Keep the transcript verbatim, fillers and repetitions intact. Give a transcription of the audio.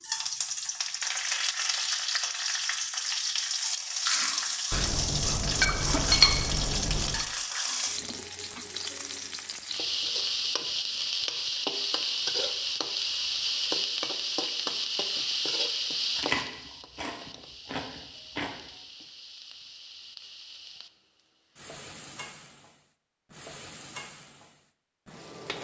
(no speech)